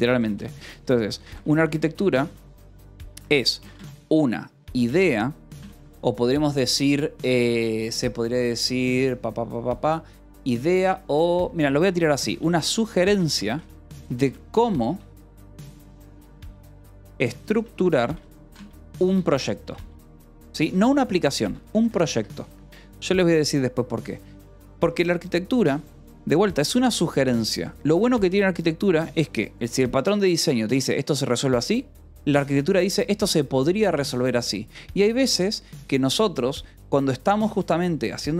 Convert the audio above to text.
literalmente. Entonces, una arquitectura es una idea, o podríamos decir, se podría decir, idea o, mira, lo voy a tirar así, una sugerencia de cómo estructurar un proyecto. ¿Sí? No una aplicación, un proyecto. Yo les voy a decir después por qué. Porque la arquitectura, de vuelta, es una sugerencia. Lo bueno que tiene la arquitectura es que si el patrón de diseño te dice esto se resuelve así, la arquitectura dice esto se podría resolver así. Y hay veces que nosotros, cuando estamos justamente haciendo